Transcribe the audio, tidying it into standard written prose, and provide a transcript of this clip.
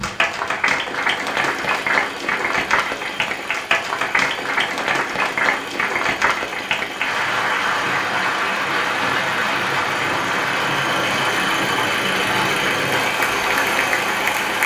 (no speech)